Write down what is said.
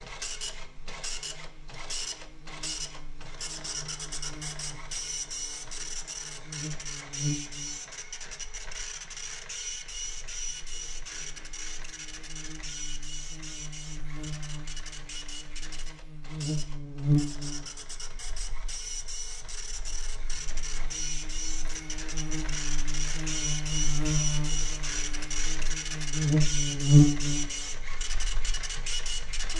(no speech)